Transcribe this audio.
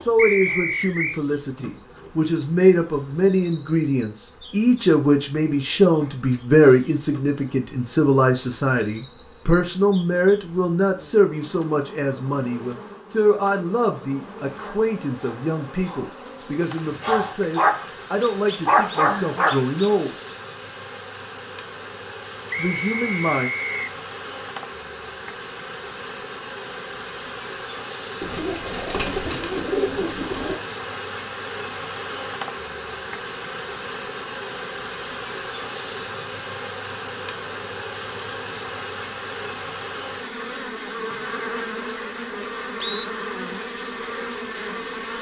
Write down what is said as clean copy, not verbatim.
So it is with human felicity, which is made up of many ingredients, each of which may be shown to be very insignificant in civilized society. Personal merit will not serve you so much as money will. Sir, I love the acquaintance of young people, because in the first place, I don't like to think myself growing old. The human mind